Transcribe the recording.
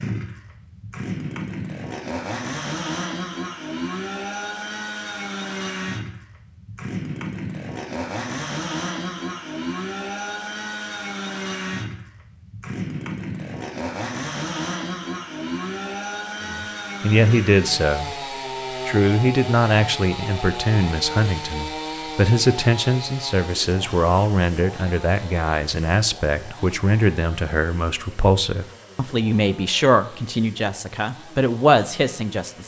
And yet he did so. True, he did not actually importune Miss Huntington, but his attentions and services were all rendered under that guise and aspect which rendered them to her most repulsive. "Awfully, you may be sure," continued Jessica, "but it was hissing just the